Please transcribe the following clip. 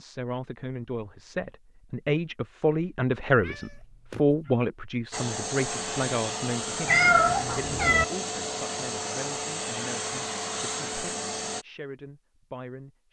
Sir Arthur Conan Doyle has said, an age of folly and of heroism, for while it produced some of the greatest blackguards known to history, it produced also such men as Wellington and Nelson, the Sheridan, Byron,